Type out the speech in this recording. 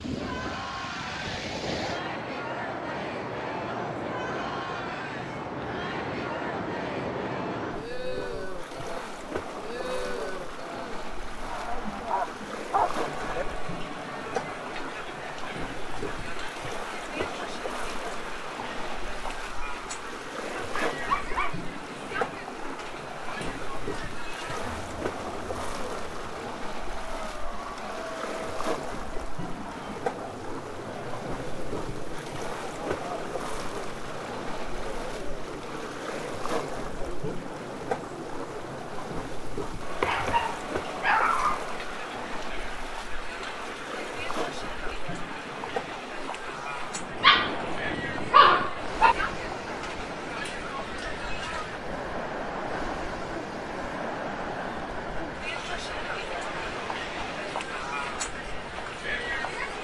(no speech)